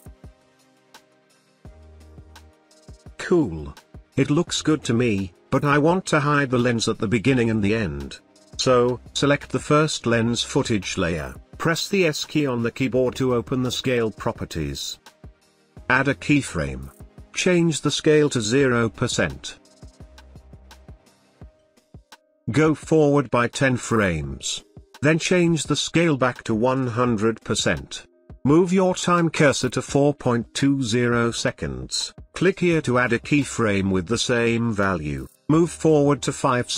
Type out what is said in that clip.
Cool. It looks good to me, but I want to hide the lens at the beginning and the end. So, select the first lens footage layer, press the S key on the keyboard to open the scale properties. Add a keyframe. Change the scale to 0%. Go forward by 10 frames. Then change the scale back to 100%. Move your time cursor to 4.20 seconds. Click here to add a keyframe with the same value. Move forward to 5